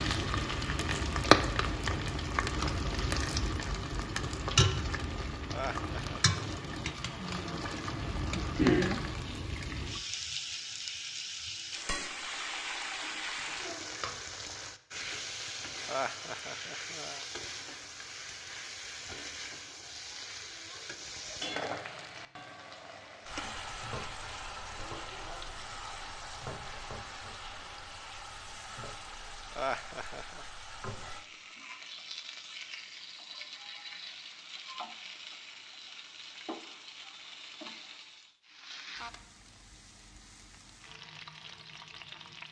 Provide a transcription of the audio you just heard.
(no speech)